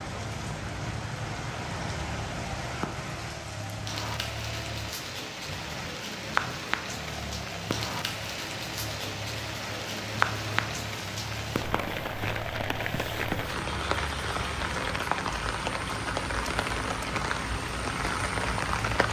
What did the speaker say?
(no speech)